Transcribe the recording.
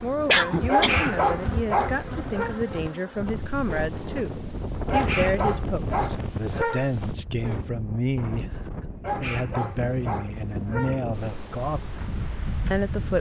Moreover, you must remember that he has got to think of the danger from his comrades, too. He's bared his post. The stench came from me. They had to bury me in a nailed-up coffin. And at the foot